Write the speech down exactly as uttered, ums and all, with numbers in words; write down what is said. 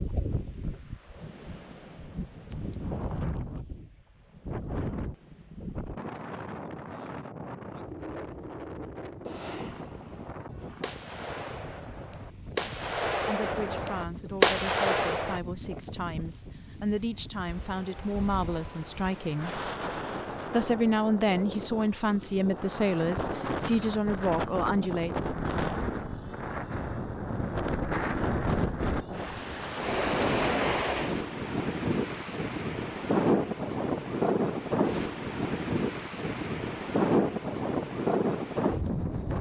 And at which France had already fought it five or six times, and that each time found it more marvellous and striking. Thus every now and then he saw in fancy amid the sailors, seated on a rock or undulate,